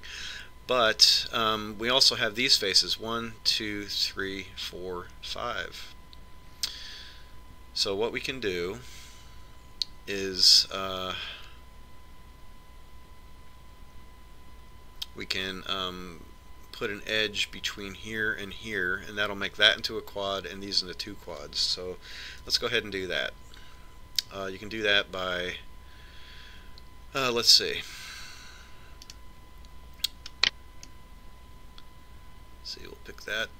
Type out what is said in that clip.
But we also have these faces, 1, 2, 3, 4, 5. So what we can do is we can put an edge between here, and that'll make that into a quad and these into 2 quads. So let's go ahead and do that. You can do that by, let's see. We'll pick that